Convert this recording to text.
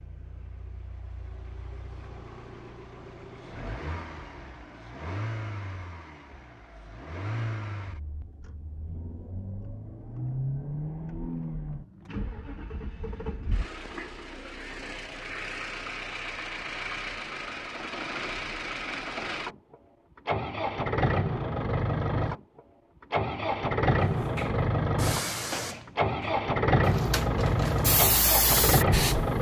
(no speech)